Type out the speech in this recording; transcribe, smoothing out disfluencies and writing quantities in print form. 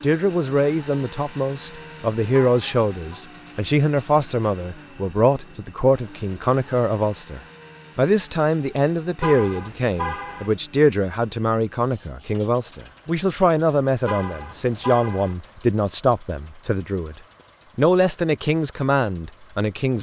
Deirdre was raised on the topmost of the heroes' shoulders, and she and her foster mother were brought to the court of King Connachar of Ulster. By this time, the end of the period came at which Deirdre had to marry Connachar, King of Ulster. "We shall try another method on them, since yon one did not stop them," said the druid. "No less than a king's command and a king's